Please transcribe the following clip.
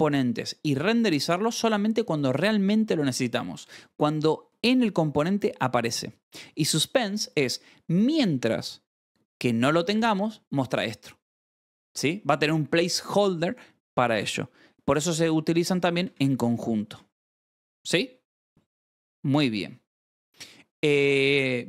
componentes y renderizarlos solamente cuando realmente lo necesitamos, cuando en el componente aparece. Y suspense es mientras que no lo tengamos, mostrar esto. ¿Sí? Va a tener un placeholder para ello. Por eso se utilizan también en conjunto. ¿Sí? Muy bien.